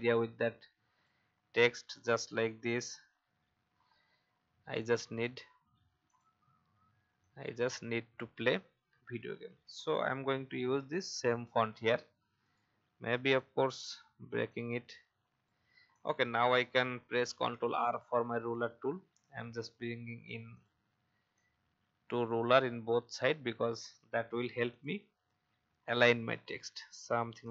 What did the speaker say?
with that text just like this. I just need to play video game, so I am going to use this same font here, maybe of course breaking it. Okay, now I can press Ctrl R for my ruler tool. I am just bringing in to ruler in both sides because that will help me align my text something